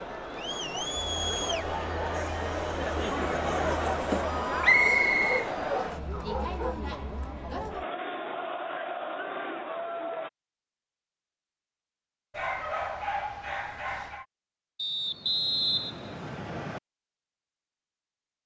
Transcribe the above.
(no speech)